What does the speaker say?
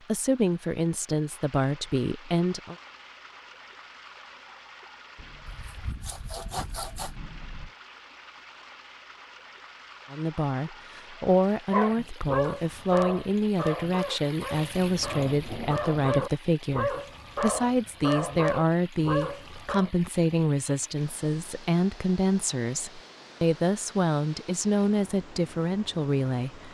Assuming, for instance, the bar to be end. On the bar, or a north pole if flowing in the other direction as illustrated at the right of the figure. Besides these, there are the compensating resistances and condensers. A thus wound is known as a differential relay.